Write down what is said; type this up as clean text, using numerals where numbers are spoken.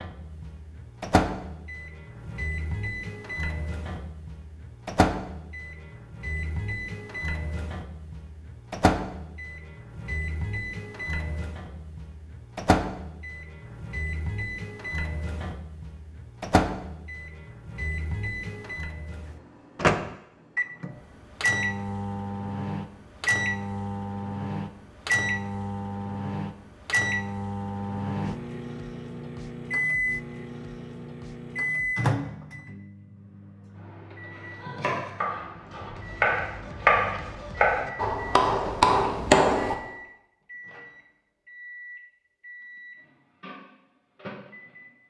(no speech)